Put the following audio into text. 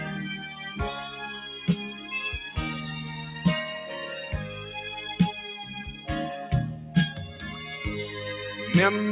(no speech)